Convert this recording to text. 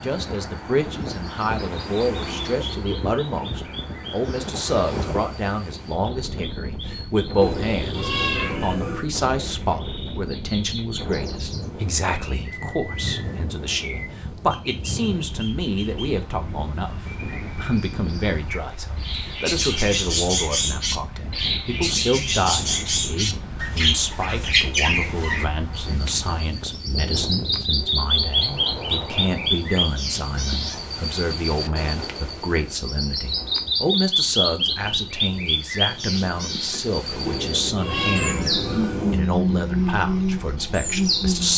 Just as the breeches and hide of the boy were stretched to the uttermost, old Mr. Suggs brought down his longest hickory, with both hands, on the precise spot where the tension was greatest. "Exactly, of course," answered the Sheriff. "But it seems to me that we have talked long enough. I'm becoming very dry, so let us repair to the Waldorf and have a cocktail. People still die, you see, in spite of the wonderful advance in the science of medicine since my day." "It can't be done, Simon," observed the old man with great solemnity. Old Mr. Suggs ascertained the exact amount of silver which his son handed him in an old leathern pouch for inspection. Mr.